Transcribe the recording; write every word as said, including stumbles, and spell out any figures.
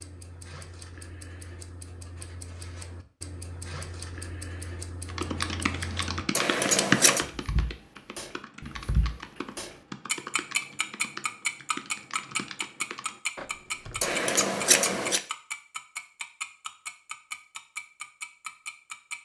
(no speech)